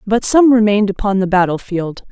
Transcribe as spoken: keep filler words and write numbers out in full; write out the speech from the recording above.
but some remained upon the battlefield.